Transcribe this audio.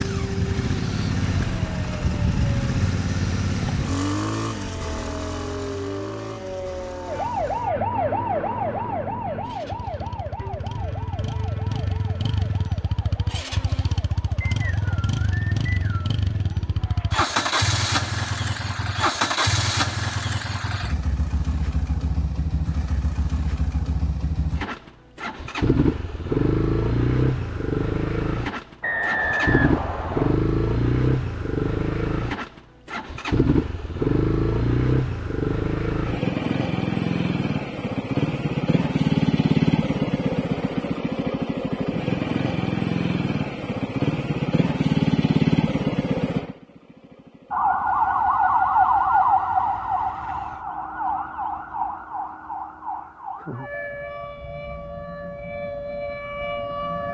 (no speech)